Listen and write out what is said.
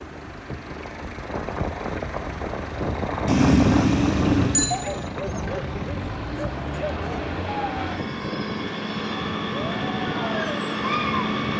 (no speech)